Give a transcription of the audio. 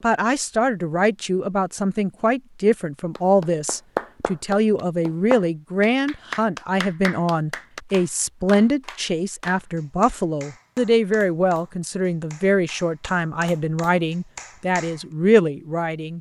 But I started to write you about something quite different from all this, to tell you of a really grand hunt I have been on, a splendid chase after buffalo. The day very well, considering the very short time I have been riding, that is really riding.